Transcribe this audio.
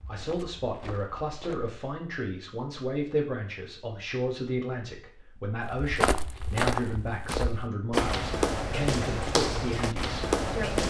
I saw the spot where a cluster of fine trees once waved their branches on the shores of the Atlantic, when that ocean, now driven back 700 miles, came to the foot of the Andes.